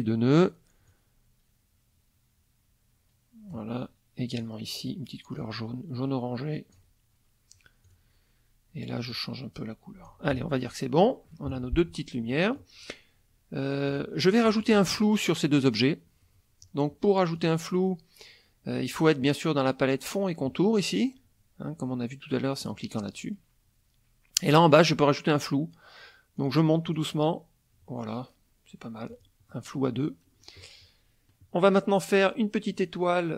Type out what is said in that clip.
de nœuds. Voilà, également ici, une petite couleur jaune, jaune orangé. Et là, je change un peu la couleur. Allez, on va dire que c'est bon. On a nos deux petites lumières. Je vais rajouter un flou sur ces deux objets. Donc, pour rajouter un flou, il faut être bien sûr dans la palette fond et contour ici. Hein, comme on a vu tout à l'heure, c'est en cliquant là-dessus. Et là, en bas, je peux rajouter un flou. Donc, je monte tout doucement. Voilà, c'est pas mal. Un flou à deux. On va maintenant faire une petite étoile